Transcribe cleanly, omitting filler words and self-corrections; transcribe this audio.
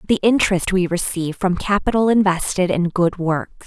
the interest we receive from capital invested in good works.